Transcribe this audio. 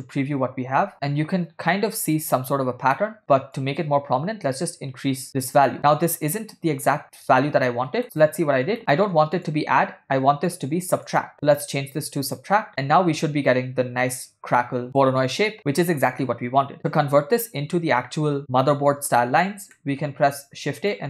preview what we have, and you can kind of see some sort of a pattern, but to make it more prominent, let's just increase this value. Now this isn't the exact value that I wanted, so let's see what I did. I don't want it to be add, I want this to be subtract. Let's change this to subtract, and now we should be getting the nice crackle Voronoi shape, which is exactly what we wanted. To convert this into the actual motherboard style lines, we can press Shift A and